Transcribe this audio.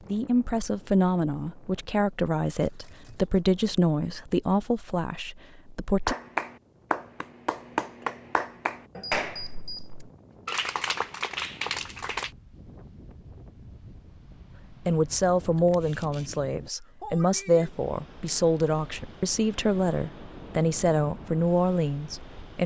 The impressive phenomena which characterize it, the prodigious noise, the awful flash, and would sell for more than common slaves, and must therefore be sold at auction, received her letter. Then he set out for New Orleans, and